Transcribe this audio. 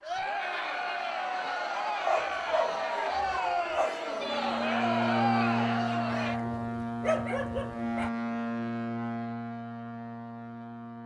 (no speech)